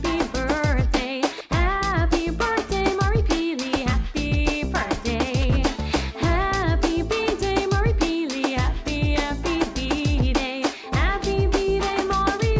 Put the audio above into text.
(no speech)